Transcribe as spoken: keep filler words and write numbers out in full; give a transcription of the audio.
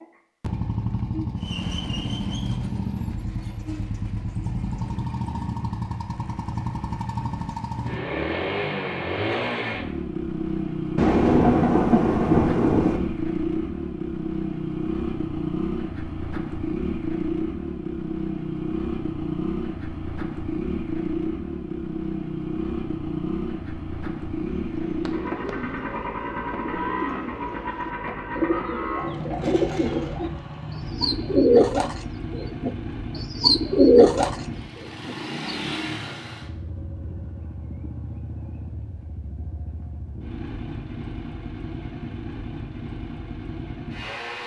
(no speech)